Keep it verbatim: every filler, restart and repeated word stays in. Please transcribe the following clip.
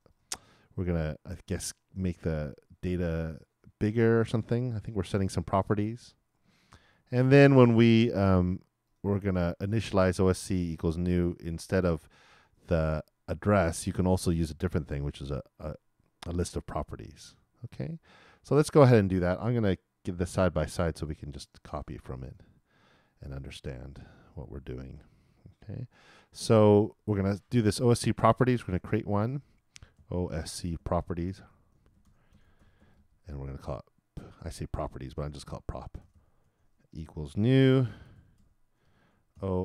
we're gonna, I guess, make the data bigger or something. I think we're setting some properties. And then when we, um, we're gonna initialize O S C equals new, instead of the address, you can also use a different thing, which is a, a, a list of properties. Okay. So let's go ahead and do that. I'm gonna give this side by side so we can just copy from it and understand what we're doing. Okay. So we're gonna do this O S C properties. We're gonna create one. O S C properties, and we're going to call it, I say properties, but I just call it prop, equals new